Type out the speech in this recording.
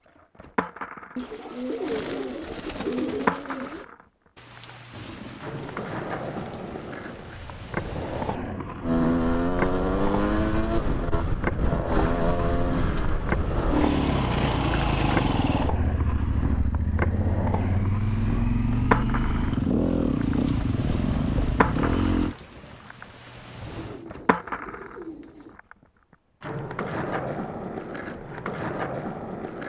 (no speech)